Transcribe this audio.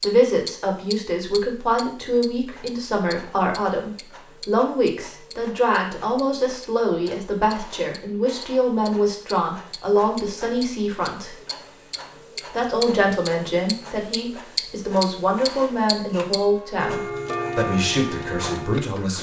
The visits of Eustace were confined to a week in the summer or autumn, long weeks that dragged almost as slowly as the bath chair in which the old man was drawn along the sunny sea front. "That old gentleman, Jim," said he, "is the most wonderful man in the whole town." "Let me shoot the cursed brute on the